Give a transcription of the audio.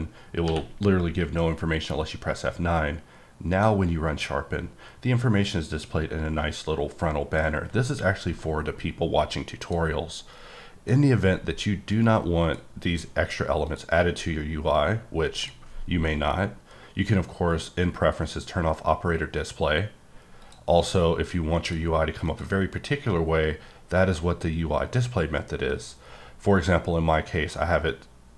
it will literally give no information unless you press F9. Now when you run sharpen, the information is displayed in a nice little frontal banner. This is actually for the people watching tutorials. In the event that you do not want these extra elements added to your UI, which you may not, you can of course in preferences turn off operator display. Also, if you want your UI to come up a very particular way, that is what the UI display method is. For example, in my case, I have it